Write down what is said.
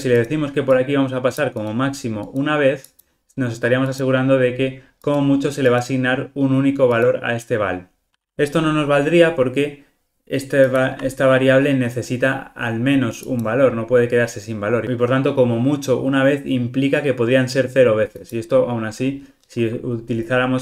Si le decimos que por aquí vamos a pasar como máximo una vez, nos estaríamos asegurando de que como mucho se le va a asignar un único valor a este val. Esto no nos valdría porque esta variable necesita al menos un valor, no puede quedarse sin valor. Y por tanto, como mucho una vez implica que podrían ser 0 veces. Y esto aún así, si utilizáramos